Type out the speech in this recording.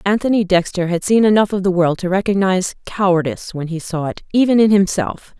Anthony Dexter had seen enough of the world to recognize cowardice when he saw it, even in himself.